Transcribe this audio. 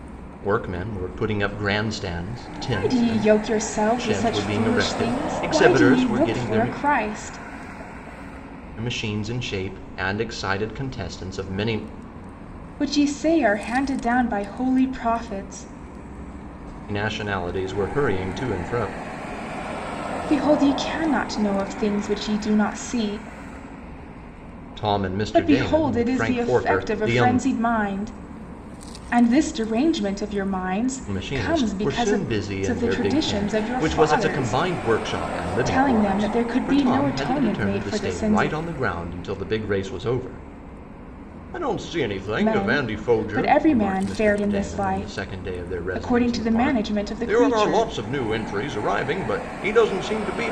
Workmen were putting up grandstands, tents. Why do you yoke yourselves with such foolish things? Exhibitors were getting their Christ. Machines in shape, and excited contestants of many which ye say are handed down by holy prophets. Nationalities were hurrying to and fro. Behold, ye cannot know of things which ye do not see. Tom and Mr. But behold, Damon, it is Frank the effect Porter, of a frenzied mind. And this derangement of your minds comes because of the traditions of your fathers, which was as a combined workshop and living telling them that there could be no atonement made for the sins right on the ground until the big race was over. I don't see anything of Andy Folger. But every man fared in this life according to the management of the creature. There are lots of new entries arriving, but he doesn't seem to be